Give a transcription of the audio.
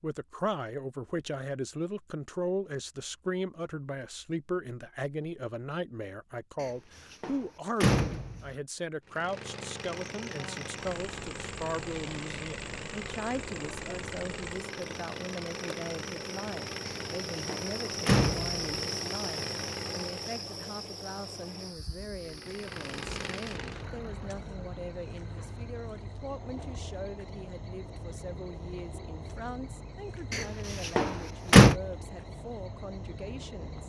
with a cry over which I had as little control as the scream uttered by a sleeper in the agony of a nightmare. I called, "Who are you?" I had sent a crouched skeleton and some skulls to the Scarborough Museum. He tried to whisper as though he whispered about women every day of his life. Edwin had never tasted wine in his life, and the effect of half a glass on him was very agreeable and strange. There was nothing whatever in his figure or deportment to show that he had lived for several years in France and could chatter in a language whose verbs had 4 conjugations.